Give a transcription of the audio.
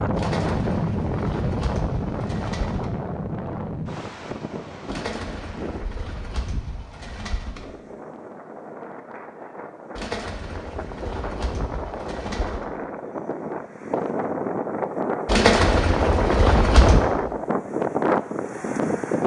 (no speech)